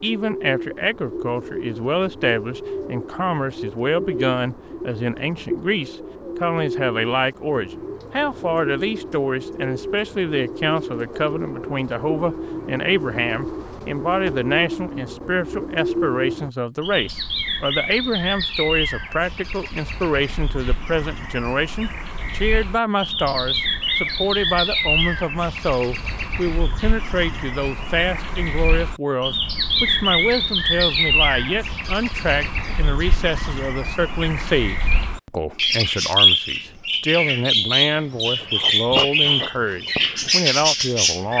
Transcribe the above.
even after agriculture is well established and commerce is well begun, as in ancient Greece, colonies have a like origin. How far do these stories, and especially the accounts of the covenant between Jehovah and Abraham, embody the national and spiritual aspirations of the race? Are the Abraham stories a practical inspiration to the present generation? Cheered by my stars, supported by the omens of my soul, we will penetrate to those vast and glorious worlds which my wisdom tells me lie yet untracked in the recesses of the circling sea. Answered Armises, still in that bland voice which lulled and encouraged, when it ought to have alarmed.